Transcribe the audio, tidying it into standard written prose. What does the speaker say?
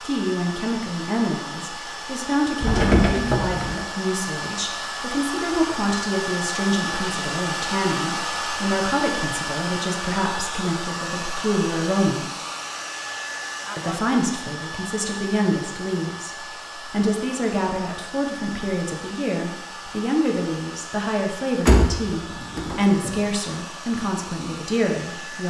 Tea, when chemically analyzed, is found to contain Greek fiber, mucilage, a considerable quantity of the astringent principle of tannin, a narcotic principle which is perhaps connected with a peculiar aroma. But the finest flavor consists of the youngest leaves, and as these are gathered at 4 different periods of the year, the younger the leaves, the higher flavor of the tea, and the scarcer, and consequently the dearer,